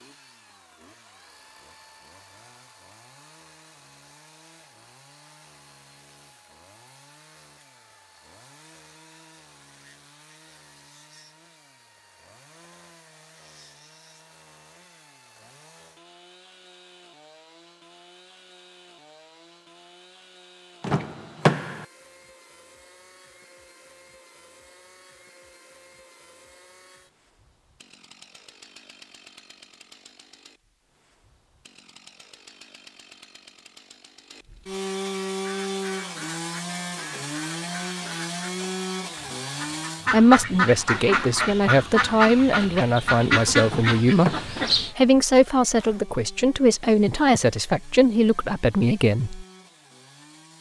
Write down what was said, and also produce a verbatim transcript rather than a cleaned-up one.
I must investigate this when I have the time and when I find myself in the humour. Having so far settled the question to his own entire satisfaction, he looked up at me again.